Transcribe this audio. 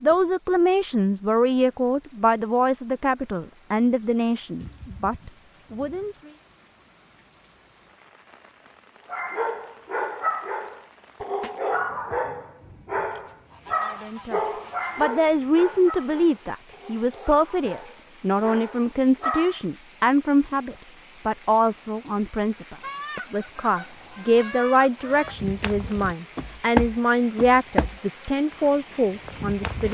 Those acclamations were re-echoed by the voice of the capital and of the nation, but within 3 But there is reason to believe that he was perfidious, not only from constitution and from habit, but also on principle. Was cast, gave the right direction to his mind, and his mind reacted with tenfold force on the spirit